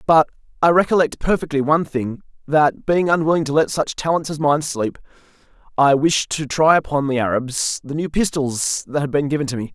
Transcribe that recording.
But I recollect perfectly one thing, that being unwilling to let such talents as mine sleep, I wished to try upon the Arabs the new pistols that had been given to me.